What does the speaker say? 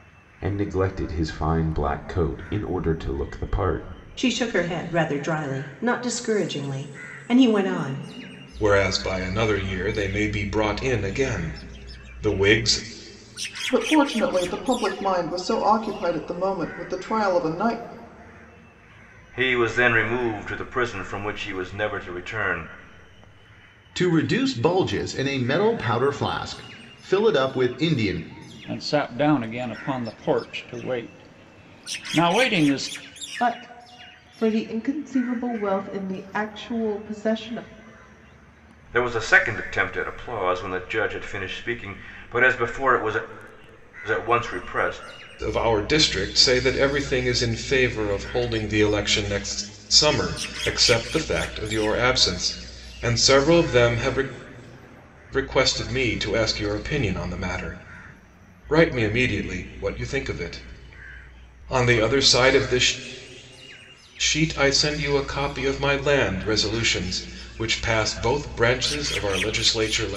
and neglected his fine black coat in order to look the part. She shook her head rather dryly, not discouragingly, and he went on. Whereas by another year they may be brought in again. The Whigs... But fortunately the public mind was so occupied at the moment with the trial of a knight. He was then removed to the prison from which he was never to return. To reduce bulges in a metal powder flask, fill it up with Indian, and sat down again upon the porch to wait. Now waiting is... But for the inconceivable wealth in the actual possession of... There was a second attempt at applause when the judge had finished speaking, but as before it was at once repressed. Of our district say that everything is in favor of holding the election next summer, except the fact of your absence, and several of them have requested me to ask your opinion on the matter. Write me immediately what you think of it. On the other side of this sheet I send you a copy of my land resolutions, which pass both branches of our legislature